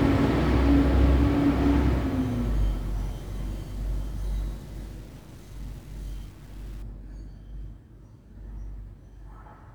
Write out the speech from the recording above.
(no speech)